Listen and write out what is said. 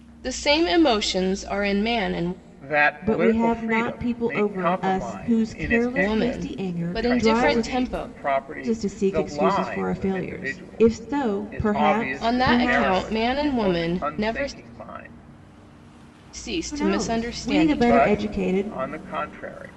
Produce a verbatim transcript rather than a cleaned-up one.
The same emotions are in man and that but we have not people over us whose careless, hasty anger but in different tempo, just to seek excuses for our failures. If so, perhaps on that account, man and woman never cease to misunderstand. Being a better educated, on the contrary.